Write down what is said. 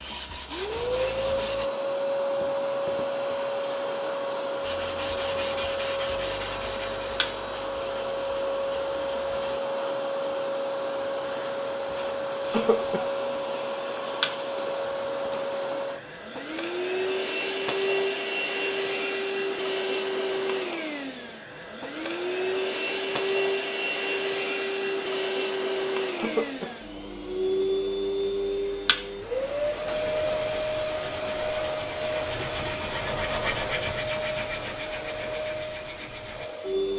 (no speech)